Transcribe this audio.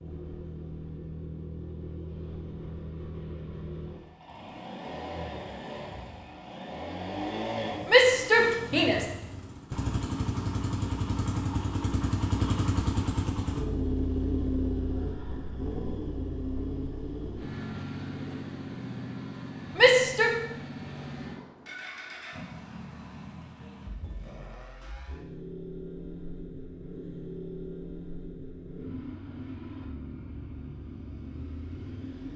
Mr. Penis!